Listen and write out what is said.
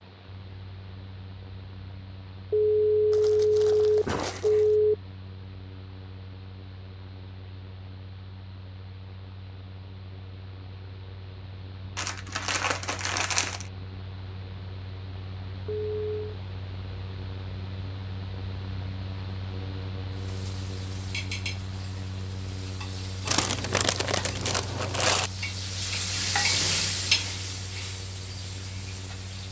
(no speech)